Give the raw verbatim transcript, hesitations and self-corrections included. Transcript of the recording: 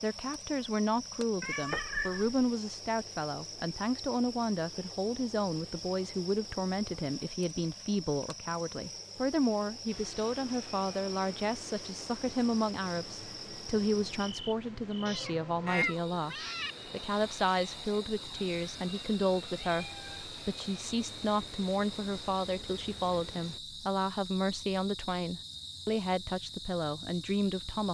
Their captors were not cruel to them, for Reuben was a stout fellow, and thanks to Onawanda could hold his own with the boys who would have tormented him if he had been feeble or cowardly. Furthermore, he bestowed on her father largesse such as succoured him among Arabs, till he was transported to the mercy of Almighty Allah. The Caliph's eyes filled with tears, and he condoled with her, but she ceased not to mourn for her father till she followed him. Allah have mercy on the twain. Her head touched the pillow, and dreamed of tomahawk